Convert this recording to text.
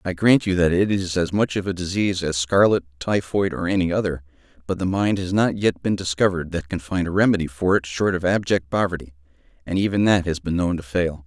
I grant you that it is as much of a disease as scarlet, typhoid, or any other, but the mind has not yet been discovered that can find a remedy for it short of abject poverty, and even that has been known to fail.